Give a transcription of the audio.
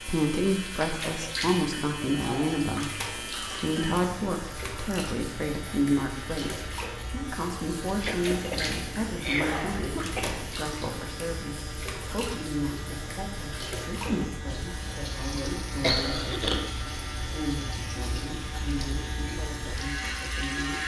Panty, breakfast, almost knocking Annabelle. Steamed hot pork, terribly afraid of being marked late. That cost me 4 shillings a day, everything I wanted. Dreadful for service. Hoping not to get